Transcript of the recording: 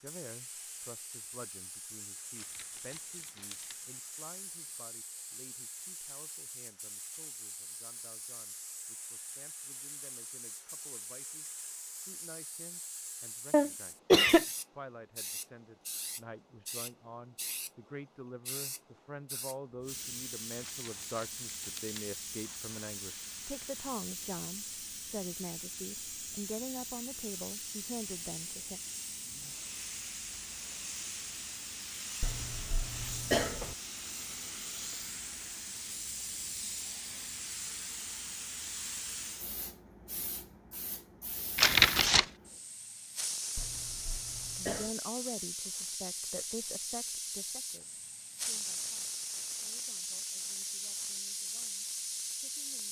Javert thrust his bludgeon between his teeth, bent his knees, inclined his body, laid his two powerful hands on the shoulders of Jean Valjean, which were stamped within them as in a couple of vices, scrutinized him, and recognized him. Twilight had descended. Night was drawing on. The great deliverer, the friend of all those who need a mantle of darkness that they may escape from an anguish. "Take the tongs, John," said His Majesty, and getting up on the table, he handed them to him. Began already to suspect that this effect defected, came by heart, horizontal as when she left her new design, kicking in